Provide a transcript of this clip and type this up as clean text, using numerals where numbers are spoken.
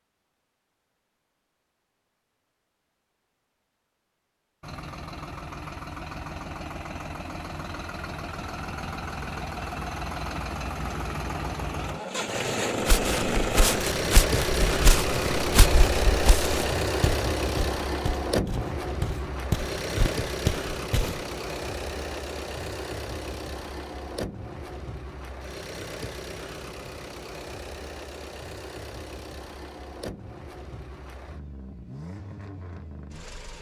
(no speech)